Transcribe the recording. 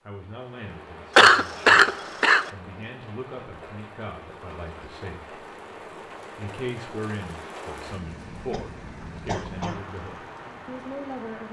I was now landed in a second and began to look up and thank God that my life was safe. In case wherein, for some before, scarce any would go.